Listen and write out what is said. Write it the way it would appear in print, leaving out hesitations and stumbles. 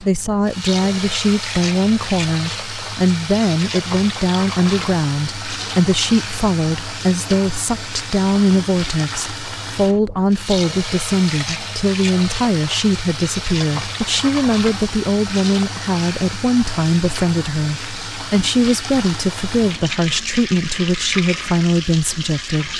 They saw it drag the sheep by one corner, and then it went down underground, and the sheep followed, as though sucked down in a vortex. Fold on fold it descended, till the entire sheet had disappeared. But she remembered that the old woman had at one time befriended her, and she was ready to forgive the harsh treatment to which she had finally been subjected.